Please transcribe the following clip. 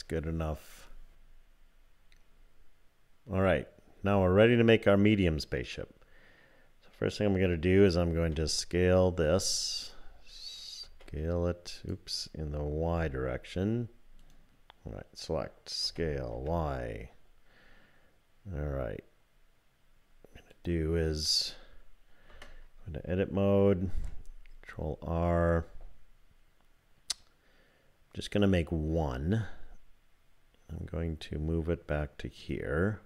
It's good enough. All right, now we're ready to make our medium spaceship. So first thing I'm going to do is I'm going to scale this. Scale it, oops, in the Y direction. All right, select scale Y. All right, what I'm going to do is go to edit mode, Control R. I'm just going to make one. I'm going to move it back to here.